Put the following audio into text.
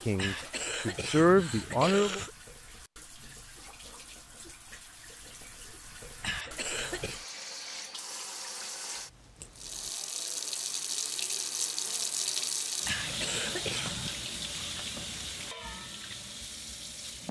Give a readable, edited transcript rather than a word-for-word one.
kings should serve the honorable...